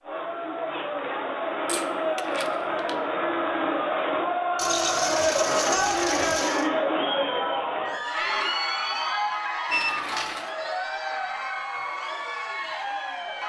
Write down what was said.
(no speech)